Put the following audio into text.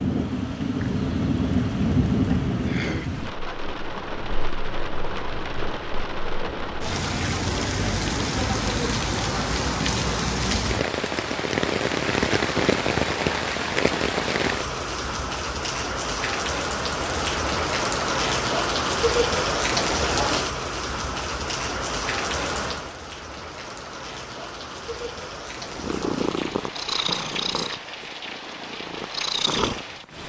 (no speech)